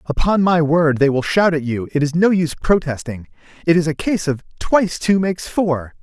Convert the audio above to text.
Upon my word, they will shout at you. It is no use protesting. It is a case of twice 2 makes 4.